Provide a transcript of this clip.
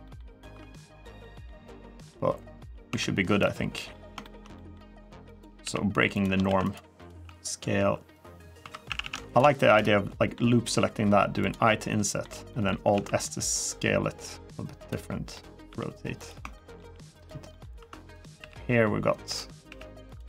But we should be good, I think. So breaking the norm. Scale. I like the idea of like loop selecting that, doing I to inset, and then Alt S to scale it a bit different. Rotate. Here we got